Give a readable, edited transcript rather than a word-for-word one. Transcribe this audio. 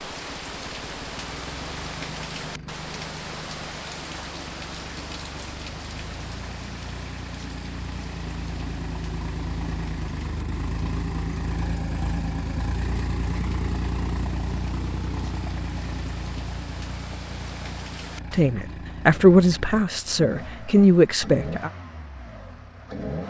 After what has passed, sir, can you expect...